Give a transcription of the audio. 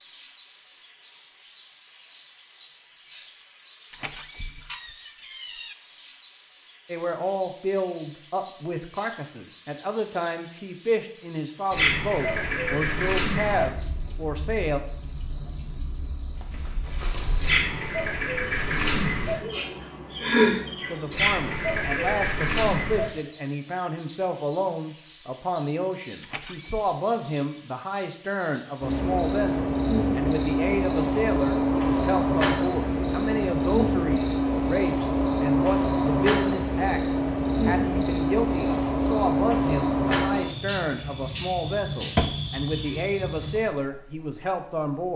They were all filled up with carcasses. At other times he fished in his father's boat or drove calves for sale. For the farmer. At last the fog lifted and he found himself alone upon the ocean. He saw above him the high stern of a small vessel, and with the aid of a sailor he helped on board. How many adulteries, rapes, and what libidinous acts hath he been guilty of? He saw above him the high stern of a small vessel, and with the aid of a sailor he was helped on board.